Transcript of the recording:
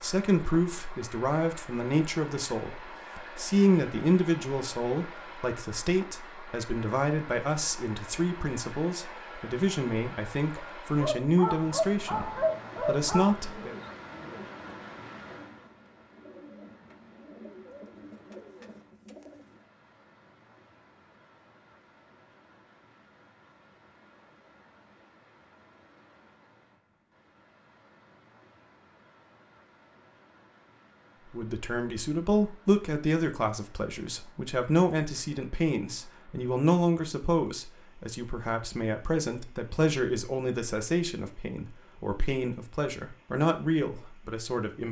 The second proof is derived from the nature of the soul, seeing that the individual soul, like the state, has been divided by us into 3 principles. The division may, I think, furnish a new demonstration. Let us not Would the term be suitable? Look at the other class of pleasures, which have no antecedent pains, and you will no longer suppose, as you perhaps may at present, that pleasure is only the cessation of pain, or pain of pleasure, are not real, but a sort of